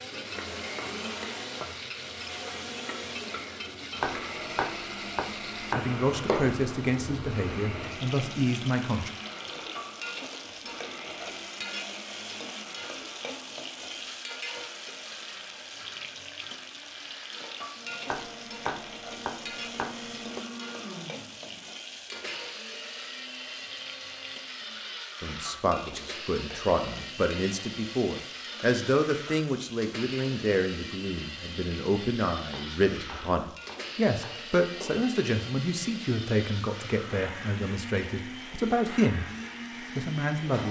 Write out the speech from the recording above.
Having lodged a protest against his behaviour, and thus eased my conscience. From the spot which his foot had trodden but an instant before, as though the thing which lay glittering there in the gloom had been an open eye riveted upon it. Yes, but so has the gentleman whose seat you have taken got to get there, I remonstrated. What about him? Was a man's love